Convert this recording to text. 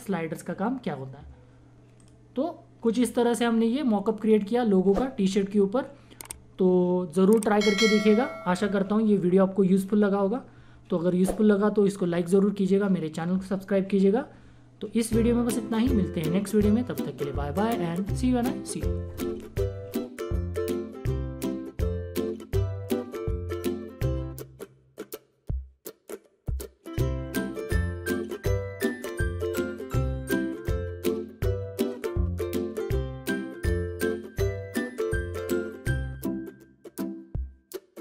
Sliders का काम क्या होता है। तो कुछ इस तरह से हमने ये मॉकअप क्रिएट किया लोगो का टी शर्ट के ऊपर। तो ज़रूर ट्राई करके देखिएगा। आशा करता हूँ ये वीडियो आपको यूज़फुल लगा होगा। तो अगर यूज़फुल लगा तो इसको लाइक ज़रूर कीजिएगा, मेरे चैनल को सब्सक्राइब कीजिएगा। तो इस वीडियो में बस इतना ही, मिलते हैं नेक्स्ट वीडियो में। तब तक के लिए bye bye and C you.